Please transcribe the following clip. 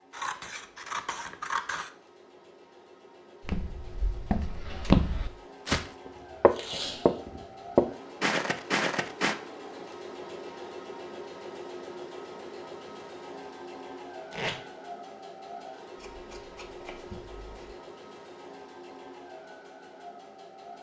(no speech)